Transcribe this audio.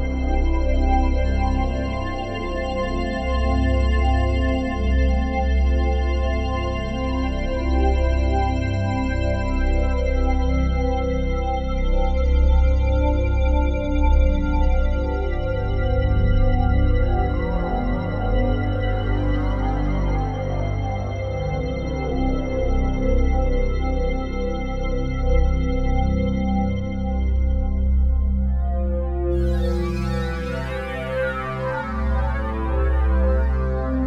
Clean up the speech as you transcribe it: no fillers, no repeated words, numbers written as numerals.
(no speech)